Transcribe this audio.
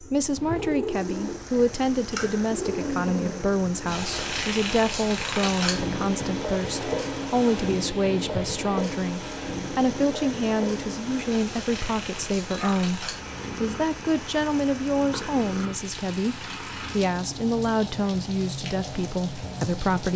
Mrs. Marjorie Kebby, who attended to the domestic economy of Berwin's house, was a deaf old crone with a constant thirst, only to be assuaged by strong drink, and a filching hand which was usually in every pocket save her own. "Is that good gentleman of yours 'ome, Mrs. Kebby?" he asked in the loud tones used to deaf people. "Have your property